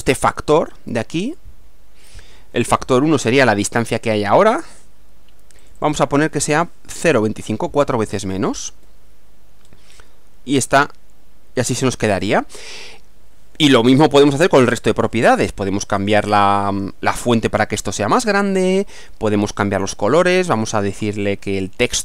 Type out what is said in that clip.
este factor de aquí. El factor 1 sería la distancia que hay ahora. Vamos a poner que sea 0,25, 4 veces menos. Y así se nos quedaría. Y lo mismo podemos hacer con el resto de propiedades. Podemos cambiar la fuente para que esto sea más grande. Podemos cambiar los colores. Vamos a decirle que el texto